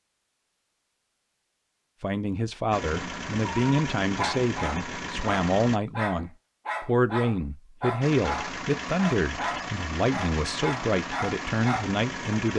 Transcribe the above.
Finding his father, and of being in time to save him, swam all night long. Poured rain, it hailed, it thundered, and the lightning was so bright that it turned the night into day.